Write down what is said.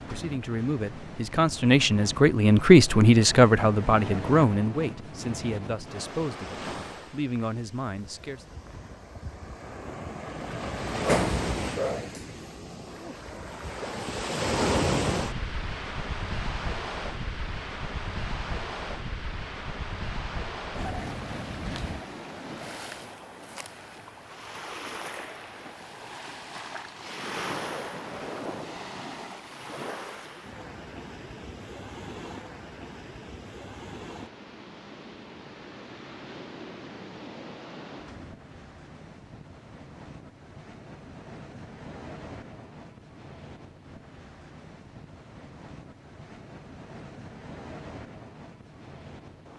Proceeding to remove it, his consternation has greatly increased when he discovered how the body had grown in weight since he had thus disposed of it, leaving on his mind scarcely...